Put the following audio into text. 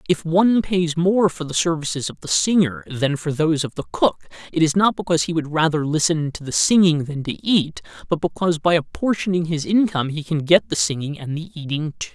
If one pays more for the services of the singer than for those of the cook, it is not because he would rather listen to the singing than to eat, but because by apportioning his income he can get the singing and the eating too.